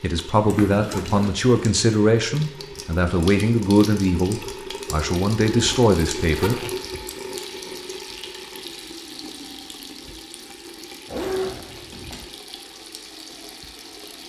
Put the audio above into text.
It is probably that, upon mature consideration, and after weighing the good and evil, I shall one day destroy this paper.